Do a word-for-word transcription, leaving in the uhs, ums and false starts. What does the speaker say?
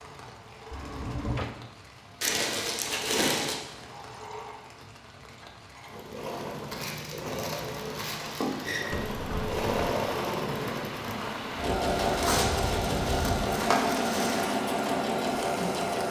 (no speech)